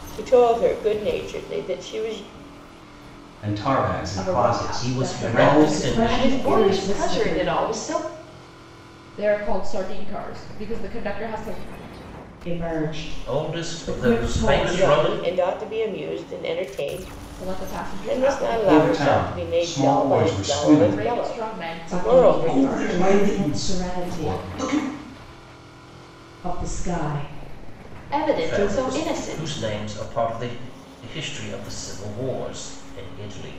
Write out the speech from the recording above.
He told her good-naturedly that she was... And tar bags in closets. He was horrendous and his boyish pleasure in it all was so... They are called sardine cars, because the conductor has to... emerge. Oldest of those famous Roman... and ought to be amused and entertained. To let the passengers and must not allow herself to be made small boys were swimming. Moreover, the light and serenity of the sky. Evident and so innocent. Whose names are part of the history of the civil wars in Italy.